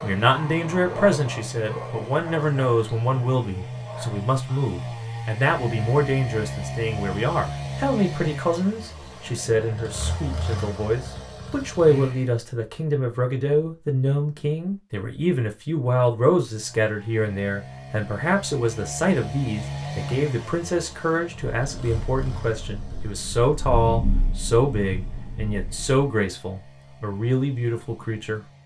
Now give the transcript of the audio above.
"We are not in danger at present," she said, "but one never knows when one will be, so we must move, and that will be more dangerous than staying where we are." "Tell me, pretty cousins," she said in her sweet, gentle voice, "which way will lead us to the kingdom of Ruggedo, the Gnome King?" There were even a few wild roses scattered here and there, and perhaps it was the sight of these that gave the princess courage to ask the important question. It was so tall, so big, and yet so graceful, a really beautiful creature.